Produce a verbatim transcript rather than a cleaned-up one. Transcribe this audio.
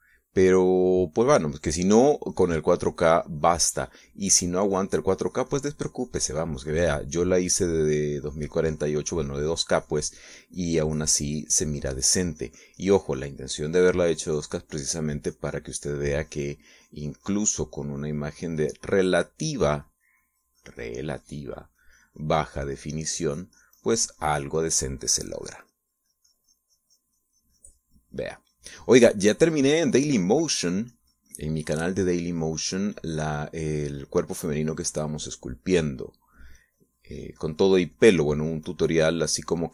Pero, pues bueno, que si no, con el cuatro K basta. Y si no aguanta el cuatro K, pues despreocúpese, vamos, que vea, yo la hice de dos mil cuarenta y ocho, bueno, de dos K, pues, y aún así se mira decente. Y ojo, la intención de haberla hecho de dos K es precisamente para que usted vea que incluso con una imagen de relativa, relativa, baja definición, pues algo decente se logra. Vea. Oiga, ya terminé en Dailymotion, en mi canal de Dailymotion, la, el cuerpo femenino que estábamos esculpiendo. Eh, con todo y pelo, bueno, un tutorial así como